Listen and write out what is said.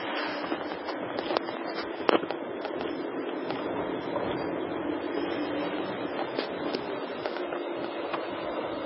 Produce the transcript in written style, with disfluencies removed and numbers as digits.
(no speech)